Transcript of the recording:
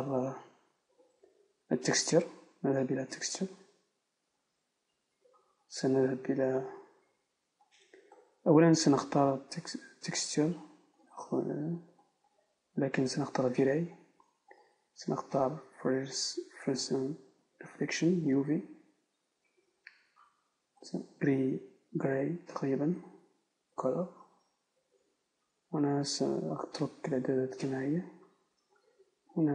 التكستشر، نذهب إلى التكستشر، سنذهب إلى أولا سنختار التكستشر، لكن سنختار فيراي، سنختار فريسون ريفليكشن يوفي جراي تقريبا كولر، وأنا سأترك الإعدادات كما هي.